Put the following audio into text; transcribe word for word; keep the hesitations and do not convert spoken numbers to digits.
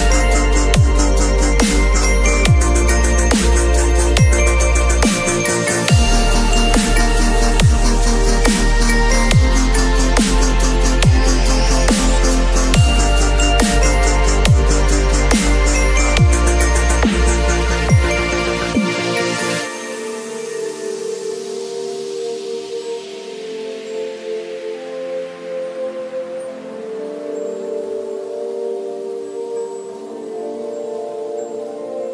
(no speech)